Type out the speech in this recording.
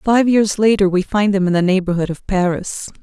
5 years later, we find them in the neighborhood of Paris.